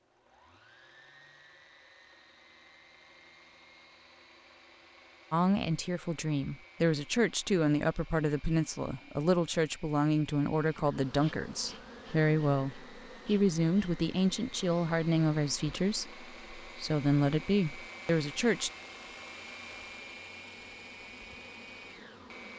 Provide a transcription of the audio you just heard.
Long and tearful dream. There was a church, too, on the upper part of the peninsula, a little church belonging to an order called the Dunkards. Very well, he resumed, with the ancient chill hardening over his features. So then let it be. There was a church.